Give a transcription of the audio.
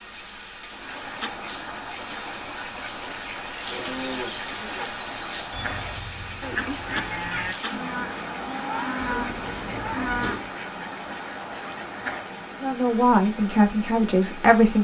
I don't know why, in Camping Cabbages, everything